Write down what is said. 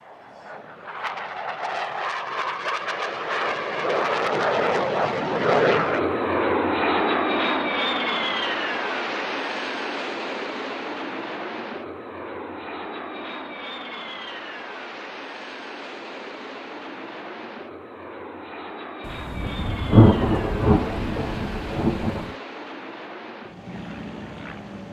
(no speech)